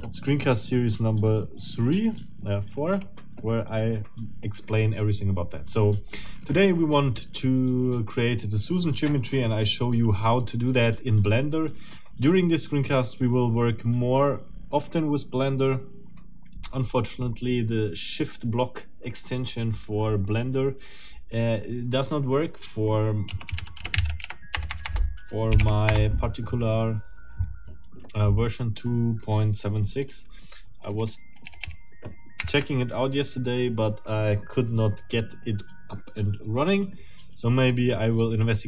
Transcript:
screencast series number 4, where I explain everything about that. So today we want to create the Susan geometry, and I show you how to do that in Blender. During this screencast we will work more often with Blender. Unfortunately, the shift block extension for Blender does not work for my particular version 2.76. I was checking it out yesterday, but I could not get it up and running, so maybe I will investigate